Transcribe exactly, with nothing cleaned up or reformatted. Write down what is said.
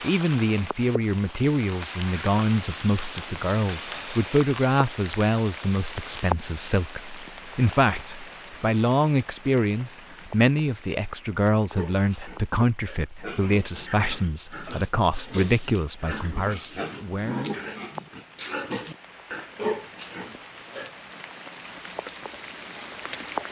Even the inferior materials in the gowns of most of the girls would photograph as well as the most expensive silk. In fact, by long experience, many of the extra girls had learned to counterfeit the latest fashions at a cost ridiculous by comparison. Wearing